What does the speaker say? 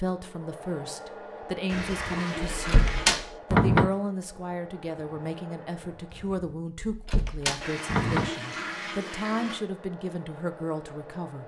felt from the first that Ames was coming too soon, that the Earl and the Squire together were making an effort to cure the wound too quickly after its infliction, that time should have been given to her girl to recover,